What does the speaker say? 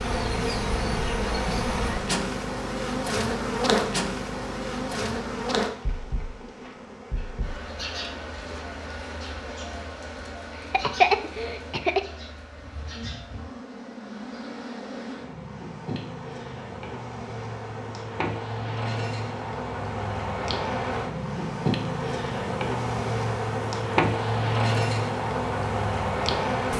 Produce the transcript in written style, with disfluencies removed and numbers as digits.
(no speech)